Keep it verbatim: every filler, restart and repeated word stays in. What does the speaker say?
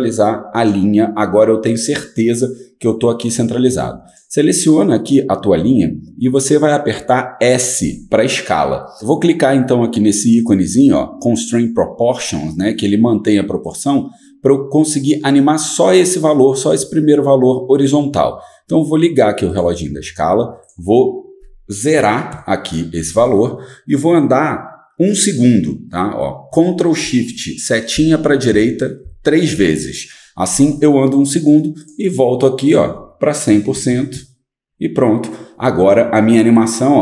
centralizar a linha, agora eu tenho certeza que eu estou aqui centralizado. Seleciona aqui a tua linha e você vai apertar S para escala. Eu vou clicar então aqui nesse íconezinho, ó, Constraint Proportions, né, que ele mantém a proporção, para eu conseguir animar só esse valor, só esse primeiro valor horizontal. Então eu vou ligar aqui o reloginho da escala, vou zerar aqui esse valor e vou andar um segundo, tá? Ó, Ctrl Shift, setinha para a direita, três vezes. Assim eu ando um segundo e volto aqui, ó, para cem por cento e pronto. Agora a minha animação, ó,